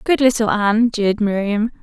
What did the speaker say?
Good little Anne, jeered Miriam.